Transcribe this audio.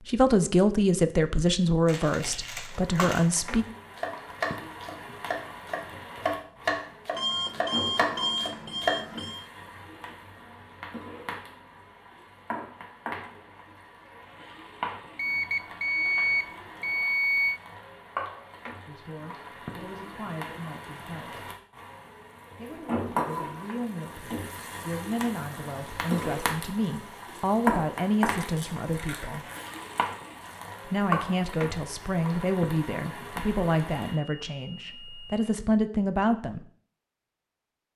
She felt as guilty as if their positions were reversed, but to her unspeakable... written in an envelope and addressed them to me, all without any assistance from other people. Now I can't go till spring, but they will be there. People like that never change. That is the splendid thing about them.